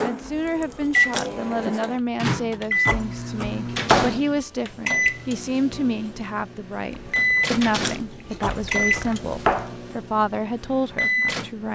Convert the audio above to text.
I'd sooner have been shot than let another man say those things to me, but he was different. He seemed to me to have the right. Said nothing, but that was very simple. Her father had told her not to write.